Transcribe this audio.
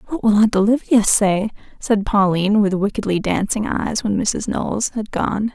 "What will Aunt Olivia say?" said Pauline, with wickedly dancing eyes when Mrs. Knowles had gone.